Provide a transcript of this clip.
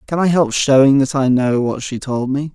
Can I help showing that I know what she told me?